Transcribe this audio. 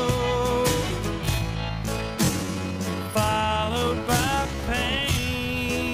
(no speech)